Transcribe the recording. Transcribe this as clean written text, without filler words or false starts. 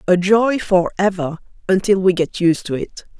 a joy forever until we get used to it.